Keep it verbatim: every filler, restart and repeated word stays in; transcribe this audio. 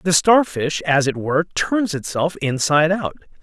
The starfish, as it were, turns itself inside out.